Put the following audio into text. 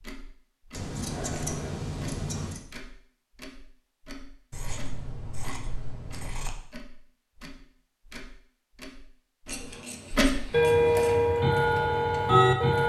(no speech)